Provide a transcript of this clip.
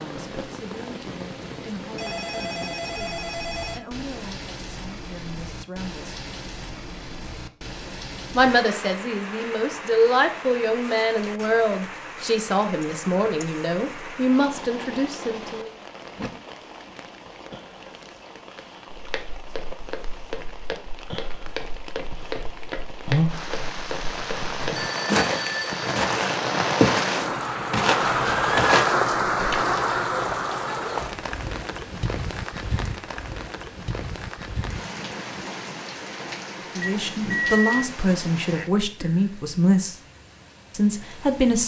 Responsibility in higher academic studies and only arrived at some journalists rambles. My mother says he is the most delightful young man in the world. She saw him this morning, you know. You must introduce him to me. The last person you should have wished to meet was Mliss, since had been a